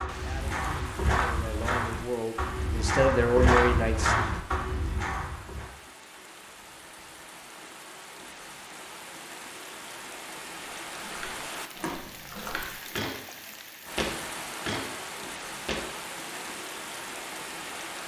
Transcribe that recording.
around the world instead of their ordinary night's sleep.